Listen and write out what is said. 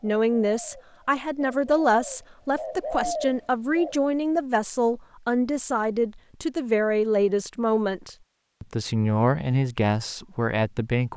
Knowing this, I had nevertheless left the question of rejoining the vessel undecided to the very latest moment. The Signor and his guests were at the banquet.